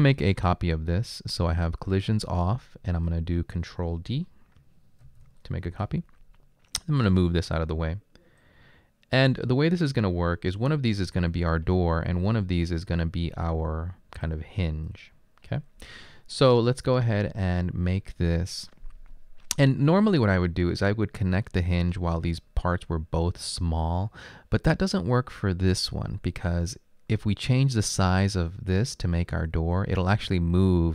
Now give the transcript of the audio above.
Make a copy of this. So I have collisions off, and I'm going to do Control D to make a copy. I'm going to move this out of the way. And the way this is going to work is one of these is going to be our door, and one of these is going to be our kind of hinge. Okay, so let's go ahead and make this. And normally what I would do is I would connect the hinge while these parts were both small, but that doesn't work for this one, because if we change the size of this to make our door, it'll actually move